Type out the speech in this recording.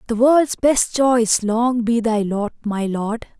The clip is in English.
The world's best choice long be thy lot, my Lord.